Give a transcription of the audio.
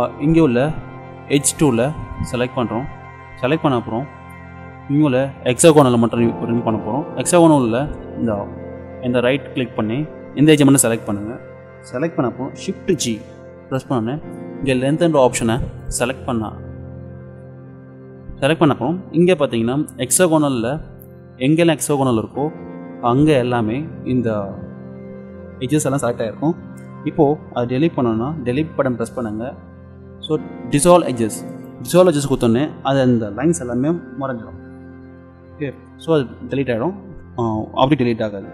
இங்கே உள்ள எட்ஜ் டூவில் செலக்ட் பண்ணுறோம். செலக்ட் பண்ண அப்புறம் இங்கே உள்ள ஹெக்ஸாகோனலில் மட்டும் ரிமூவ் பண்ண போகிறோம். ஹெக்ஸாகோனலில் இந்த ரைட் கிளிக் பண்ணி இந்த எட்ஜை மட்டும் செலக்ட் பண்ணுங்கள். செலக்ட் பண்ண அப்புறம் ஷிஃப்ட் G ப்ரெஸ் பண்ணோன்னே இங்கே லென்த்ன்ற ஆப்ஷனை செலக்ட் பண்ண அப்புறம் இங்கே பார்த்தீங்கன்னா ஹெக்ஸாகோனலில் எங்கெல்லாம் ஹெக்ஸாகோனல் இருக்கோ அங்கே எல்லாமே இந்த எட்ஜஸ் எல்லாம் செலக்ட் ஆகிருக்கும். இப்போது அதை டெலீட் பண்ணோன்னா டெலீட் பட்டன் ப்ரெஸ் பண்ணுங்கள். ஸோ டிசால்வ் எட்ஜஸ் கொடுத்தோன்னே அது அந்த லைன்ஸ் எல்லாமே மறைஞ்சிடும். ஓகே, ஸோ அது டெலீட் ஆகிடும், அப்படி டெலீட் ஆகாது.